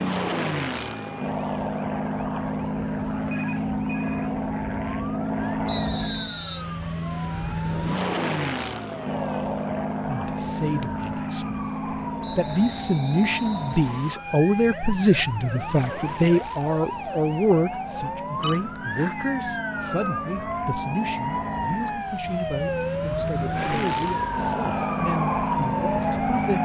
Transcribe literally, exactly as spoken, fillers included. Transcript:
To say to Maynard Smith that these Sanusian beings owe their position to the fact that they are or were such great workers? Suddenly, the Sanusian wheeled his machine about and started hurriedly up the slope. Now, he was to prevent